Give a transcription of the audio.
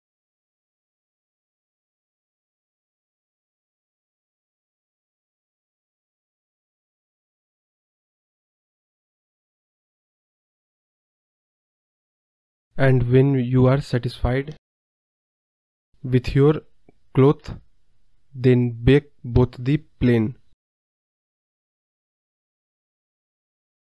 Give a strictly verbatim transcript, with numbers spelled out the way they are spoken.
And when you are satisfied with your cloth, then bake both the plain